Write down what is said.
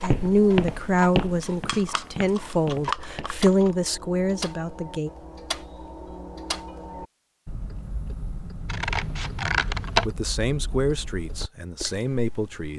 At noon, the crowd was increased tenfold, filling the squares about the gate. With the same square streets and the same maple trees,